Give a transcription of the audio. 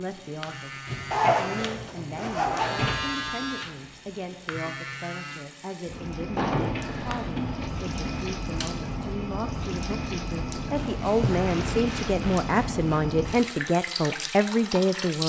Let's be office. Tiny and manual, worked independently against the office furniture as if invidiously. Pausing, Mr. seized the moment to remark to the bookkeeper that the old man seemed to get more absent-minded and forgetful every day of the work.